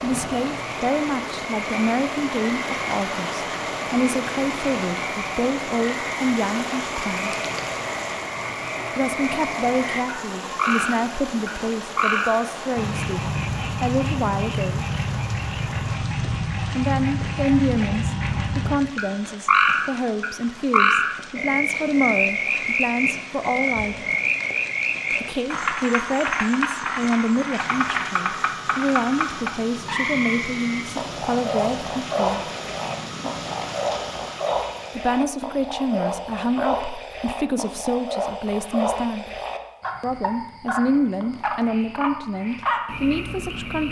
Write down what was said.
displayed very much like the American game of Autos, and is a great favorite with both old and young in Japan. It has been kept very carefully and is now put in the place where the dolls' throne stood a little while ago. And then the endearments, the confidences, the hopes and fears, the plans for tomorrow, the plans for all life. The cake made of red beans around the middle of each cake, and around it we placed sugar maple leaves colored red and blue. The banners of great generals are hung up and figures of soldiers are placed in the stand. The problem, as in England and on the continent, the need for such countries